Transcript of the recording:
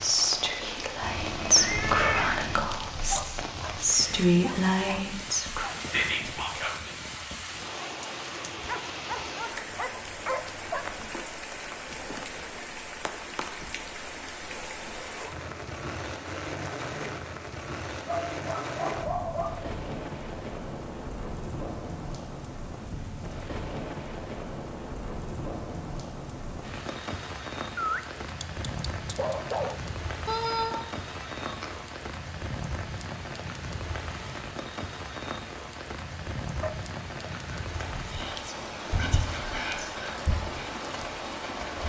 Streetlight Chronicles. Streetlight.